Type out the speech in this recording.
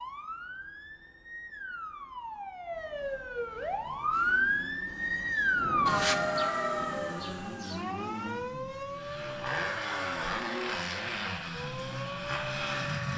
(no speech)